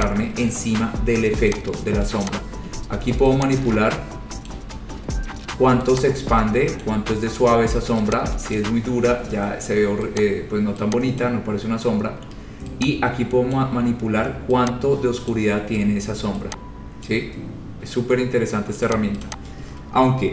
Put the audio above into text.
encima del efecto de la sombra. Aquí puedo manipular cuánto se expande, cuánto es de suave esa sombra. Si es muy dura ya se ve pues no tan bonita, no parece una sombra. Y aquí puedo manipular cuánto de oscuridad tiene esa sombra, ¿sí? Es súper interesante esta herramienta. Aunque